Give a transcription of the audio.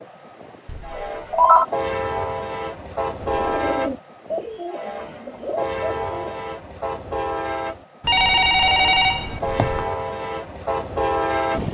(no speech)